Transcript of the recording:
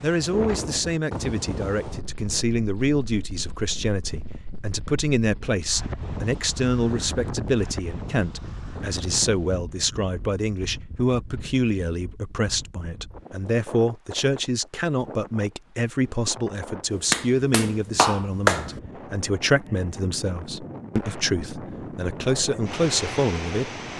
There is always the same activity directed to concealing the real duties of Christianity and to putting in their place an external respectability and cant, as it is so well described by the English, who are peculiarly oppressed by it, and therefore the churches cannot but make every possible effort to obscure the meaning of the Sermon on the Mount and to attract men to themselves of truth and a closer and closer following of it